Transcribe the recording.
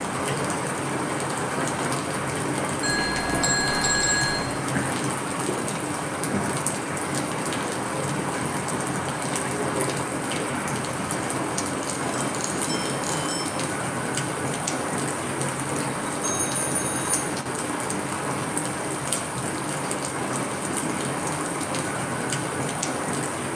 (no speech)